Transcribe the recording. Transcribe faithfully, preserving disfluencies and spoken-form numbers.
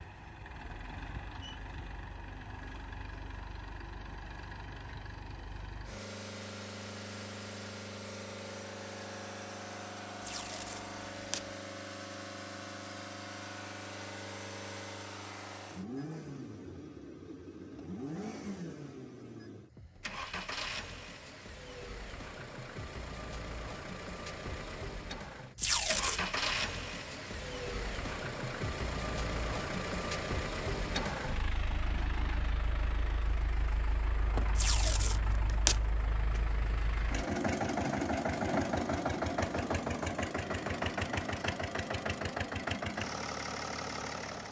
(no speech)